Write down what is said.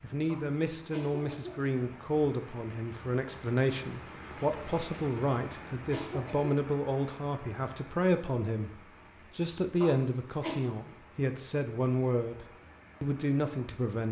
If neither Mr. nor Mrs. Green called upon him for an explanation, what possible right could this abominable old harpy have to prey upon him? Just at the end of a cotillon he had said one word. He would do nothing to prevent